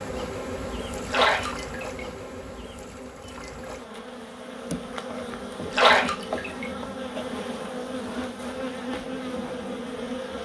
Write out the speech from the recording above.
(no speech)